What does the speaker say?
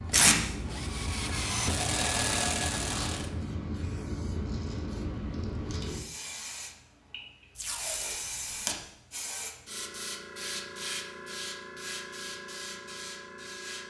(no speech)